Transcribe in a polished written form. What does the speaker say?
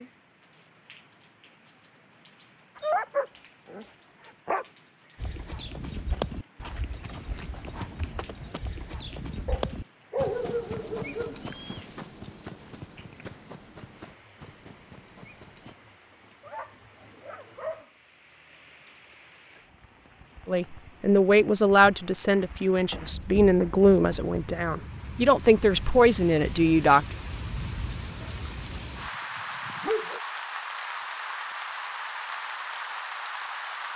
And the weight was allowed to descend a few inches, being in the gloom as it went down. You don't think there's poison in it, do you, Doc?